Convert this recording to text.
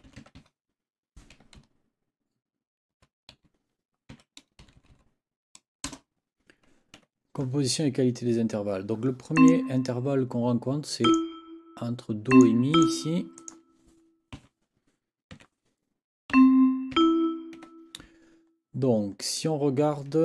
Composition et qualité des intervalles. Donc le premier intervalle qu'on rencontre, c'est entre Do et Mi ici. Donc si on regarde